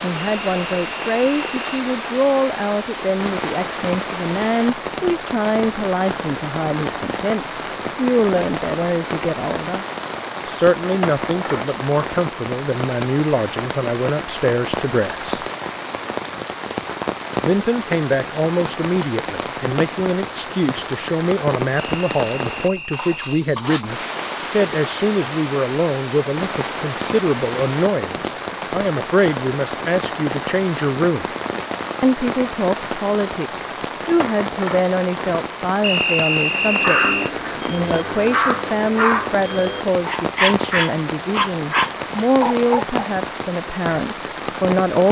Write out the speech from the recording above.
He had one great phrase which he would drawl out at them with the accents of a man who is trying politely to hide his contempt: "You'll learn better as you get older." Certainly nothing could look more comfortable than my new lodging when I went upstairs to dress. Linton came back almost immediately, and making an excuse to show me on a map in the hall the point to which we had ridden, said as soon as we were alone, with a look of considerable annoyance, "I am afraid we must ask you to change your room." And people talked politics, who had till then only felt silently on these subjects. In loquacious families Bradlaugh caused dissension and division, more real perhaps than apparent, for not all